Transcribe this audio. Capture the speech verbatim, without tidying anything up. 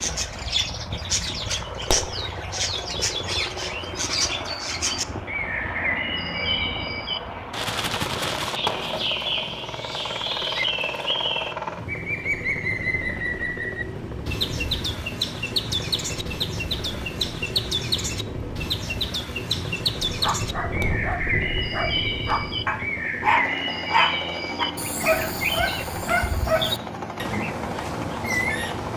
(no speech)